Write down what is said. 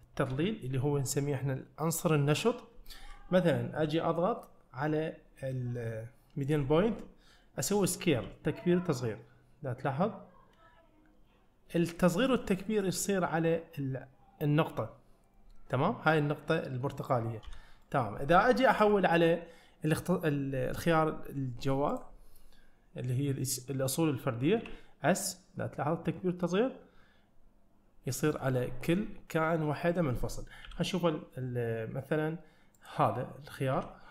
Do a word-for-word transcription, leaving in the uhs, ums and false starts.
التضليل اللي هو نسميه احنا العنصر النشط. مثلا اجي اضغط على الميديان بوينت، اسوي سكير تكبير وتصغير. لا تلاحظ التصغير والتكبير يصير على النقطة، تمام؟ هاي النقطة البرتقالية، تمام. اذا اجي احول على الخيار الجوال اللي هي الاصول الفردية اس، لا تلاحظ التكبير والتصغير يصير على كل كائن وحده منفصل. هنشوف مثلا هذا الخيار